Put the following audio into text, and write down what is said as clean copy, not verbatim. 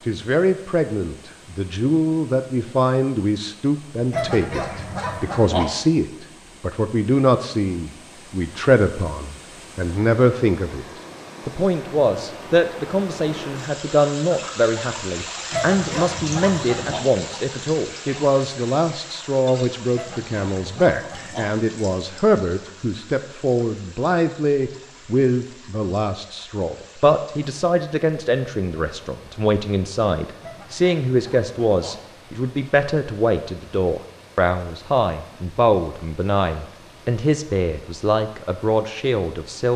'Tis very pregnant, the jewel that we find, we stoop and take it, because we see it. But what we do not see, we tread upon, and never think of it. The point was that the conversation had begun not very happily, and must be mended at once, if at all. It was the last straw which broke the camel's back, and it was Herbert who stepped forward blithely with the last straw. But he decided against entering the restaurant and waiting inside. Seeing who his guest was, it would be better to wait at the door. Brow was high and bold and benign, and his beard was like a broad shield of silver.